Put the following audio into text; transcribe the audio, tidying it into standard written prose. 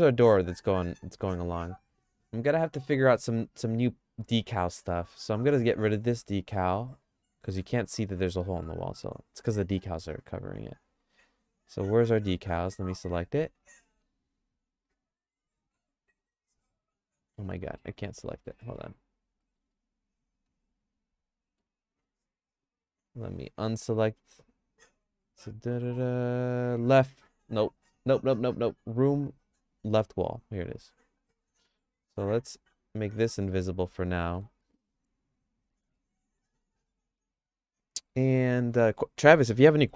a door that's going along. I'm gonna have to figure out some new decal stuff. So I'm gonna get rid of this decal because you can't see that there's a hole in the wall. So it's because the decals are covering it. So where's our decals? Let me select it. Oh my god, I can't select it. Hold on. Let me unselect. So left. Nope. Room left wall. Here it is. So let's make this invisible for now. And Travis, if you have any